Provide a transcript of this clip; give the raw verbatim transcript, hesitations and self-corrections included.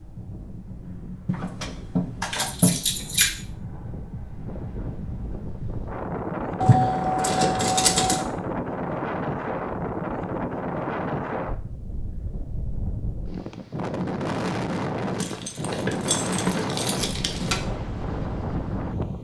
(no speech)